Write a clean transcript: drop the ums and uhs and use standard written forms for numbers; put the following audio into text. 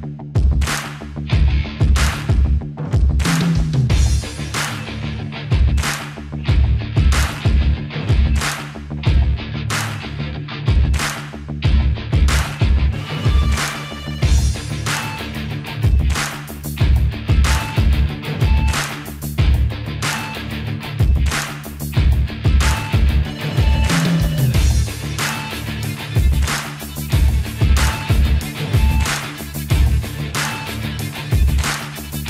(no speech)